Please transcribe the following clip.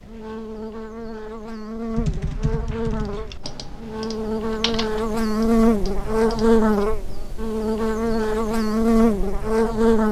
(no speech)